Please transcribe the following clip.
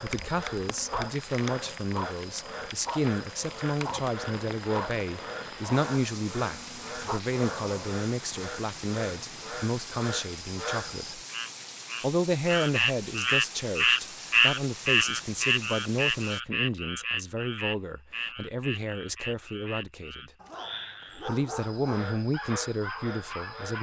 With the Cahuils, who differ much from Negroes, the skin, except among the tribes near Delaware Bay, is not usually black, the prevailing colour being a mixture of black and red, the most common shade being chocolate. Although the hair on the head is thus cherished, that on the face is considered by the North American Indians as very vulgar, and every hair is carefully eradicated. Beliefs that a woman whom we consider beautiful is